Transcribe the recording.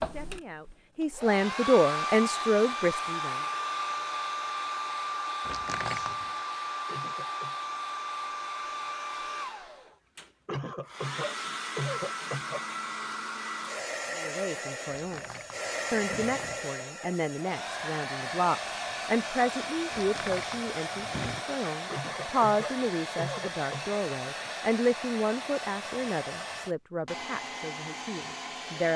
Stepping out, he slammed the door and strode briskly then. Away from Troyon's, turned the next corner and then the next, rounding the block, and presently reapproaching the entrance of Troyon's, paused in the recess of the dark doorway, and lifting one foot after another, slipped rubber caps over his heels.